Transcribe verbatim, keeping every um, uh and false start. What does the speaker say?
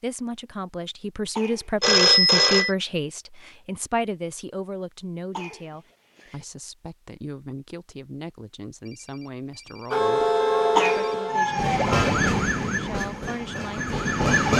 This much accomplished, he pursued his preparations in feverish haste. In spite of this, he overlooked no detail. I suspect that you have been guilty of negligence in some way, Mister Roland. Shall furnish my